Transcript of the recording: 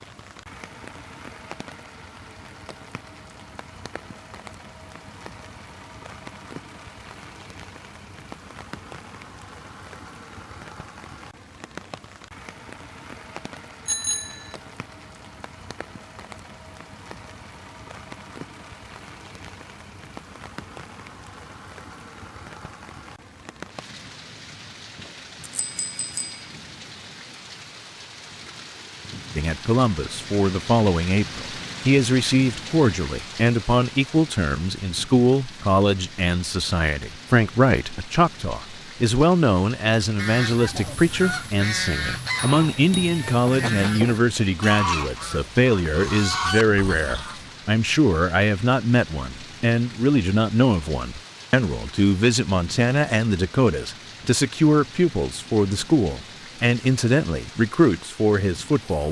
At Columbus for the following April. He is received cordially and upon equal terms in school, college, and society. Frank Wright, a Choctaw, is well known as an evangelistic preacher and singer. Among Indian college and university graduates, a failure is very rare. I'm sure I have not met one, and really do not know of one. General to visit Montana and the Dakotas to secure pupils for the school, and incidentally recruits for his football